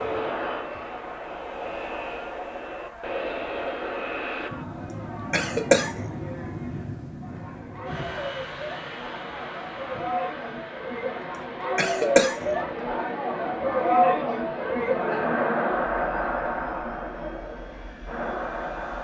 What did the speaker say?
(no speech)